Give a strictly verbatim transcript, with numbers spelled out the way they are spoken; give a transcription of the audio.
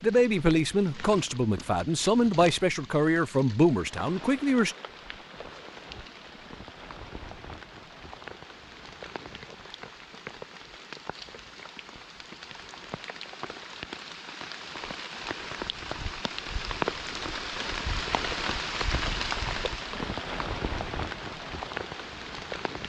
The baby policeman, Constable McFadden, summoned by special courier from Boomerstown, quickly res-